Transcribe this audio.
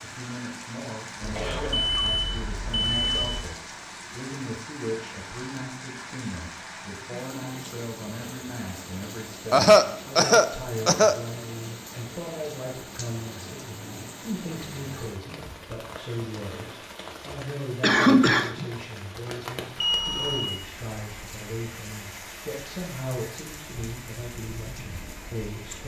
2 minutes more when the element has to do the same as also. Using the switch of 3-masted steamer with 4 long sails on every mast and every step. And flies like it comes. He thinks we're crazy, but so do others. I really like the conversation crazy. He always tries to get away from it. Yet somehow it seems to me that I do much.